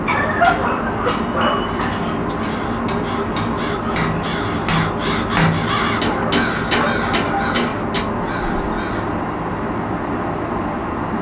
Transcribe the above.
(no speech)